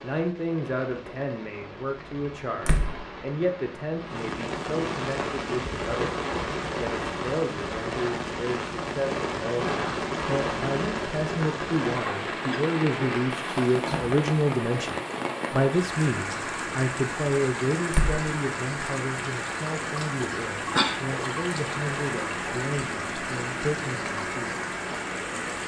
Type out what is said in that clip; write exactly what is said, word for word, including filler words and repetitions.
Nine things out of ten may work to a charm, and yet the tenth may be so connected with the other that its failure renders their success irrelevant. But by passing it through water, the orb is reduced to its original dimension. By this means, I could fire a greater quantity of gunpowder in a small quantity of air, and at the very behind of the range in certain instances.